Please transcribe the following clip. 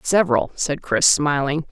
"Several," said Chris, smiling.